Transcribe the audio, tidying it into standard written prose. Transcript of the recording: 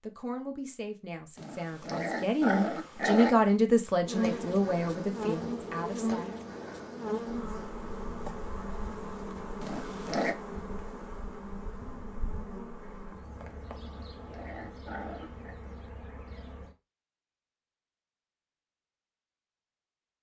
The corn will be safe now, said Santa Claus. Get in. Jimmy got into the sledge and they flew away over the fields, out of sight.